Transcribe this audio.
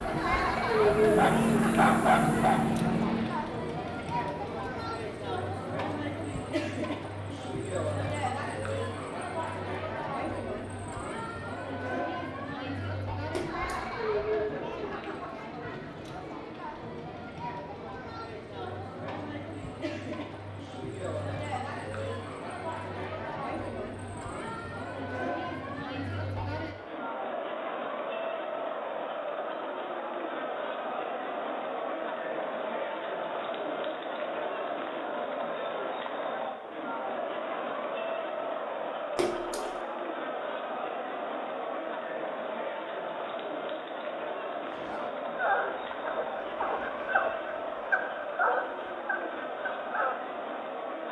(no speech)